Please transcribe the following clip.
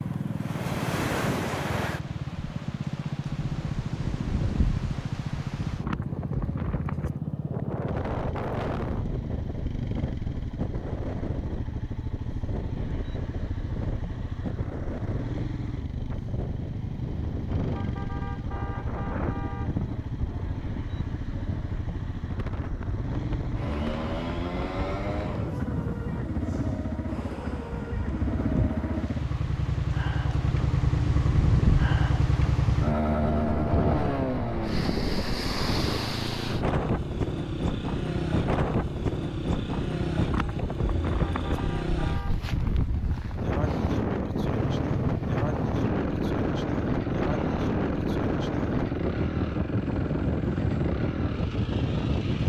(no speech)